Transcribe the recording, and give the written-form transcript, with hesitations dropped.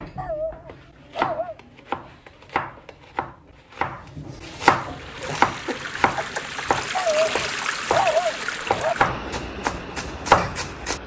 (no speech)